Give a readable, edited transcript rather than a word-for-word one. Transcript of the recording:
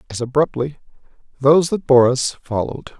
As abruptly, those that bore us followed.